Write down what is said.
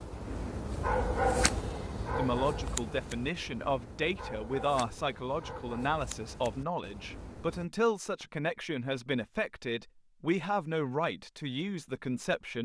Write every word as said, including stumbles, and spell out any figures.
Etymological definition of data with our psychological analysis of knowledge, but until such a connection has been effected, we have no right to use the conception